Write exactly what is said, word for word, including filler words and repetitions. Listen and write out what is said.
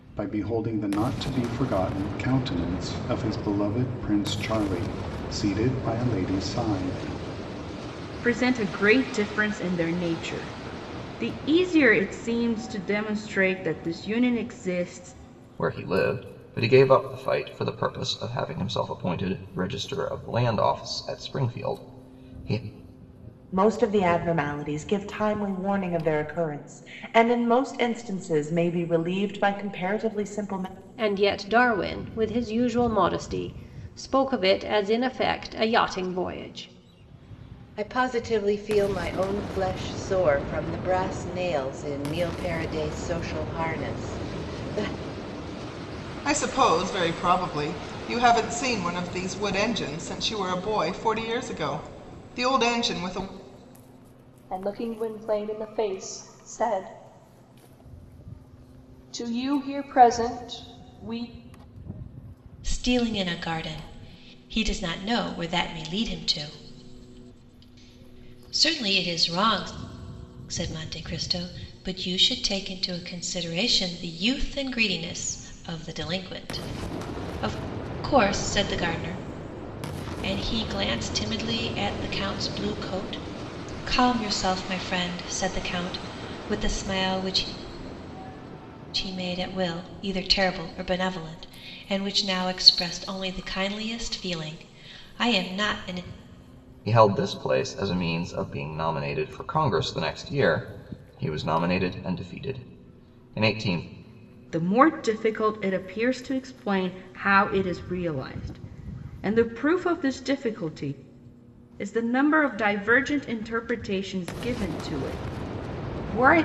by beholding the not-to-be-forgotten countenance of his beloved Prince Charlie, seated by a lady's side, present a great difference in their nature. The easier it seems to demonstrate that this union exists where he lived, but he gave up the fight for the purpose of having himself appointed Register of the Land Office at Springfield. He... Most of the abnormalities give timely warning of their occurrence, and in most instances may be relieved by comparatively simple methods. And yet Darwin, with his usual modesty, spoke of it as in effect a yachting voyage. I positively feel my own flesh sore from the brass nails in Neil Faraday's social harness. I suppose, very probably, you haven't seen one of these wood engines since you were a boy forty years ago. The old engine with a... And looking Gwynplaine in the face, said, "To you here present, we..." Stealing in a garden. He does not know where that may lead him to. "Certainly it is wrong," said Monte Cristo, "but you should take into consideration the youth and greediness of the delinquent." "Of course," said the gardener, and he glanced timidly at the Count's blue coat. "Calm yourself, my friend," said the Count, with a smile which he made at will, either terrible or benevolent, and which now expressed only the kindliest feeling. "I am not an..." He held this place as a means of being nominated for Congress the next year. He was nominated and defeated. In eighteen... The more difficult it appears to explain how it is realized. And the proof of this difficulty is the number of divergent interpretations given to it. Were I